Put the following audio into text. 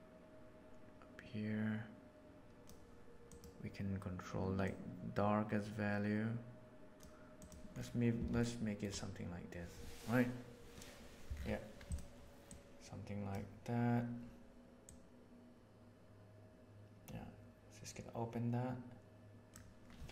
Up here we can control like dark as value. Let's make it something like this, right? Yeah, something like that. Yeah, just gonna open that.